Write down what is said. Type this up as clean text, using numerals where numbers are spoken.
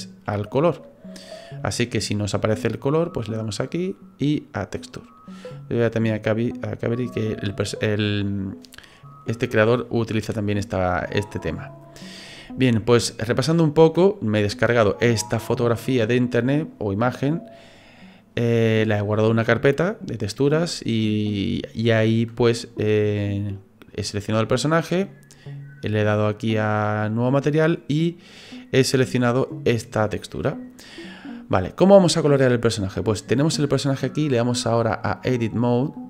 al color. Así que si nos aparece el color, pues le damos aquí y a Texture. Le voy a también a Kavery que este creador utiliza también este tema. Bien, pues repasando un poco, me he descargado esta fotografía de internet o imagen, la he guardado en una carpeta de texturas y ahí pues he seleccionado el personaje, le he dado aquí a nuevo material y he seleccionado esta textura. Vale, ¿cómo vamos a colorear el personaje? Pues tenemos el personaje aquí, le damos ahora a Edit Mode